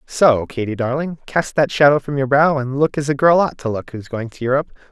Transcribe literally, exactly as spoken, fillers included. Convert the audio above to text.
So, Katie darling, cast that shadow from your brow and look as a girl ought to look who's going to Europe